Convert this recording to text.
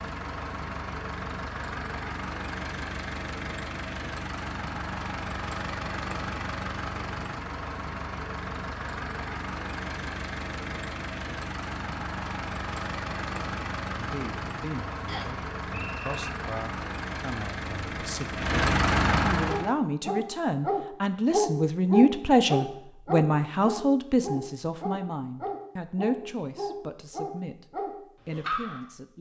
Allow me to return and listen with renewed pleasure when my household business is off my mind. I had no choice but to submit, in appearance at least.